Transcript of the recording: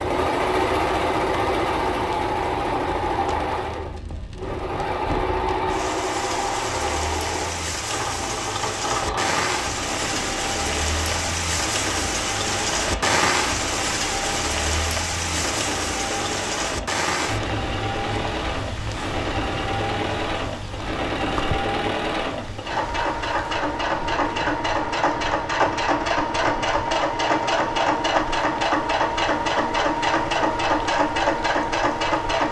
(no speech)